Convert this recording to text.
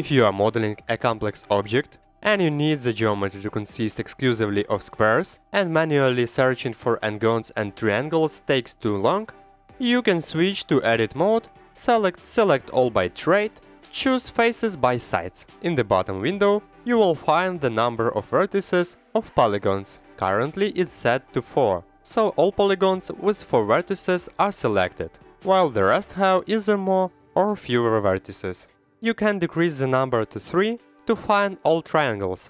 If you are modeling a complex object and you need the geometry to consist exclusively of squares, and manually searching for n-gons and triangles takes too long, you can switch to edit mode, select all by trait, choose faces by sides. In the bottom window you will find the number of vertices of polygons. Currently it's set to 4, so all polygons with 4 vertices are selected, while the rest have either more or fewer vertices. You can decrease the number to 3 to find all triangles.